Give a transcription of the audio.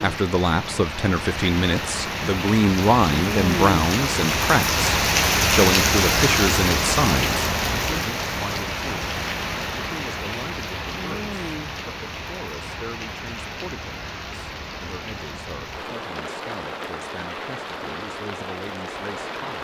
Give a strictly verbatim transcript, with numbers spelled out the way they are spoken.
After the lapse of ten or fifteen minutes, the green rind then browns and cracks, showing through the fissures in its sides. Edges are floating and scalloped, or span testicles, those of a lady's lace collar.